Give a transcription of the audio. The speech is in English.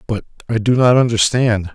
But I do not understand.